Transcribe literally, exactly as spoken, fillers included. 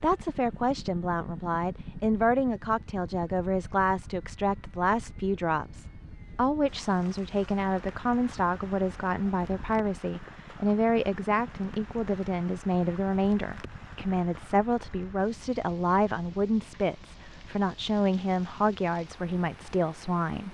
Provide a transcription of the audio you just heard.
"That's a fair question," Blount replied, inverting a cocktail jug over his glass to extract the last few drops. "All witch sons are taken out of the common stock of what is gotten by their piracy, and a very exact and equal dividend is made of the remainder," commanded several to be roasted alive on wooden spits for not showing him hog yards where he might steal swine.